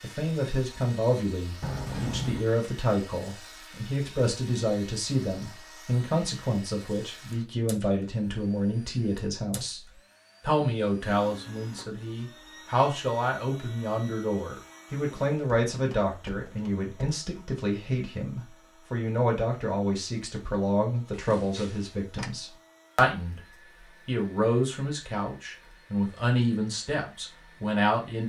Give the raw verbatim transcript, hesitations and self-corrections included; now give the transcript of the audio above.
The fame of his convolvuli reached the ear of the Taiko, and he expressed a desire to see them, in consequence of which Rikyū invited him to a morning tea at his house. "Tell me, O talisman," said he, "how shall I open yonder door?" He would claim the rights of a doctor, and you would instinctively hate him, for you know a doctor always seeks to prolong the troubles of his victims. Frightened, he arose from his couch, and with uneven steps went out into